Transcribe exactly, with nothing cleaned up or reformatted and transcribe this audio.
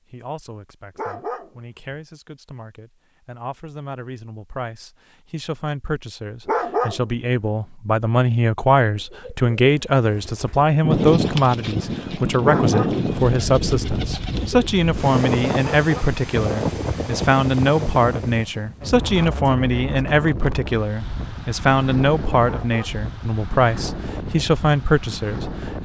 He also expects that, when he carries his goods to market, and offers them at a reasonable price, he shall find purchasers, and shall be able, by the money he acquires, to engage others to supply him with those commodities which are requisite for his subsistence. Such uniformity in every particular is found in no part of nature. Such uniformity in every particular is found in no part of nature. At a reasonable price, he shall find purchasers,